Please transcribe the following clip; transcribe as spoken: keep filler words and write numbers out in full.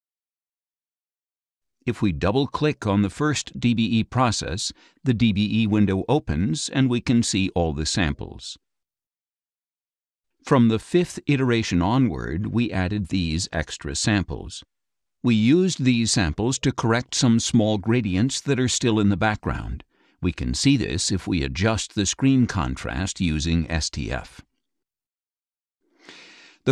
If we double-click on the first D B E process, the D B E window opens and we can see all the samples. From the fifth iteration onward, we added these extra samples. We used these samples to correct some small gradients that are still in the background. We can see this if we adjust the screen contrast using S T F.